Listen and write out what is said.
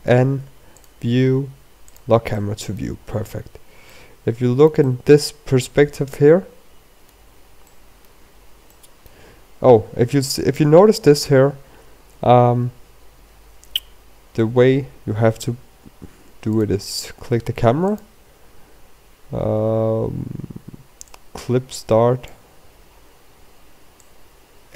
and view, lock camera to view. Perfect. If you look in this perspective here, if you notice this here, the way you have to do it is click the camera, clip start,